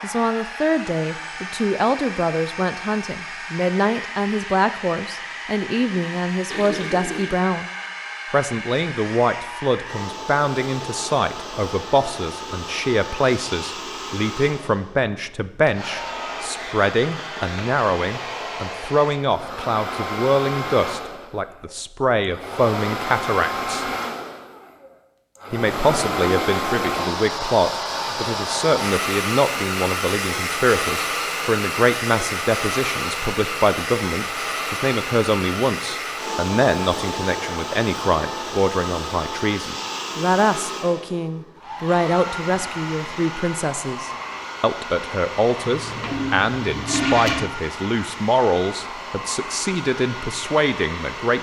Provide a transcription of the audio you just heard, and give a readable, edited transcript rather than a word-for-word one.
So on the third day the 2 elder brothers went hunting, Midnight on his black horse, and Evening on his horse of dusky brown. Presently the white flood comes bounding into sight over bosses and sheer places, leaping from bench to bench, spreading and narrowing, and throwing off clouds of whirling dust like the spray of foaming cataracts. He may possibly have been privy to the Whig plot, but it is certain that he had not been one of the leading conspirators, for in the great mass of depositions published by the government, his name occurs only once, and then not in connection with any crime bordering on high treason. Let us, O King, ride out to rescue your 3 princesses. Out at her altars, and in spite of his loose morals, had succeeded in persuading the great